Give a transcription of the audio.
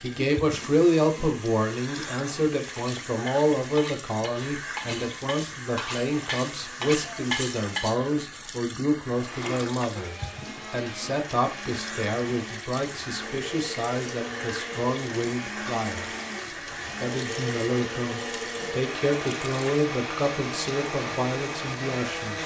He gave a shrill yelp of warning, answered at once from all over the colony, and at once the flying cubs whisked into their burrows or grew close to their mothers, and set up to stare with bright suspicious eyes at the strong-winged flyer. Paddington alerted them. "Take care to throw away that cup of syrup of violets in the ocean.